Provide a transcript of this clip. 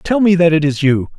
Tell me that it is you.